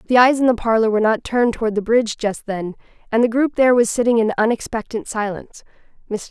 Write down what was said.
The eyes in the parlor were not turned toward the bridge just then, and the group there was sitting in unexpectant silence.